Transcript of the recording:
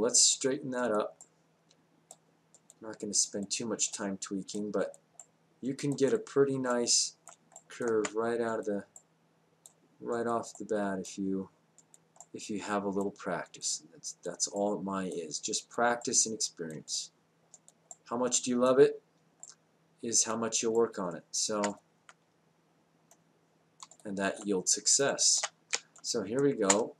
Let's straighten that up. I'm not going to spend too much time tweaking, but you can get a pretty nice curve right off the bat if you have a little practice. That's all Maya is, just practice and experience. How much do you love it is how much you'll work on it. So, and that yields success. So here we go.